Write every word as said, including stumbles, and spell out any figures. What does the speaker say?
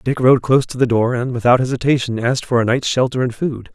Dick rode close to the door and, without hesitation, asked for a night's shelter and food.